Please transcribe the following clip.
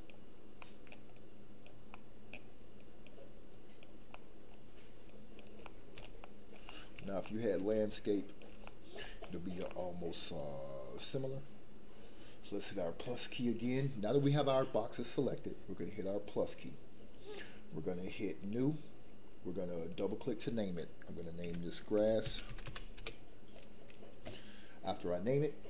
Now, if you had landscape, it'll be almost similar. So let's hit our plus key again. Now that we have our boxes selected, we're going to hit our plus key. We're going to hit new. We're going to double click to name it. I'm going to name this grass. After I name it,